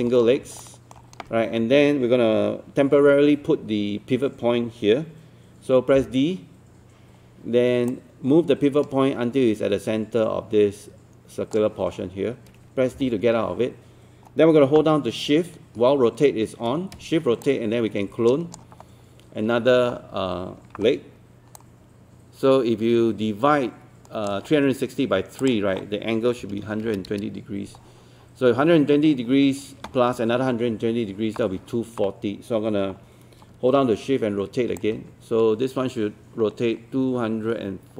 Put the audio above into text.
single legs, right? And then we're gonna temporarily put the pivot point here. So press D, then move the pivot point until it's at the center of this circular portion here. Press D to get out of it. Then we're going to hold down to Shift while rotate is on. Shift rotate, and then we can clone another leg. So if you divide 360 by 3, right, the angle should be 120 degrees. So 120 degrees plus another 120 degrees, that'll be 240. So I'm going to hold down the Shift and rotate again. So this one should rotate 240.